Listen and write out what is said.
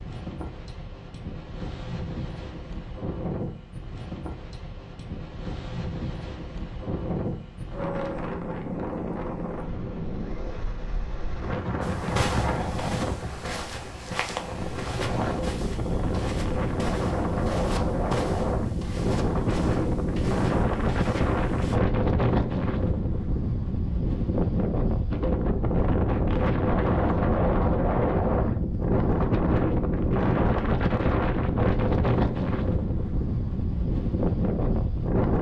(no speech)